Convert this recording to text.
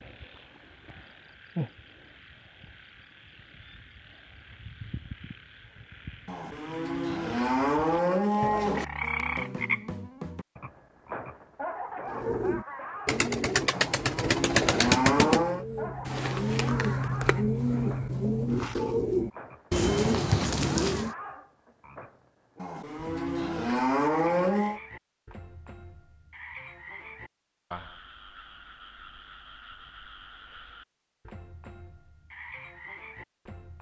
(no speech)